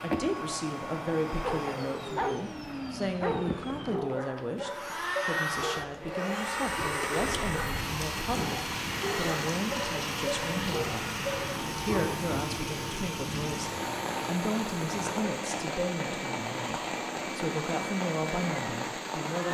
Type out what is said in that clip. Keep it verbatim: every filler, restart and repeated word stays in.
I did receive a very peculiar note from you, saying that you would promptly do as I wished. But Missus Shadd, beginning herself to make less elegant and more public, but I'm willing to tell you just one more thing. Here, her eyes begin to twinkle joyously. I'm going to Missus Emmett's to Bennington tomorrow, so look out for mail by Monday.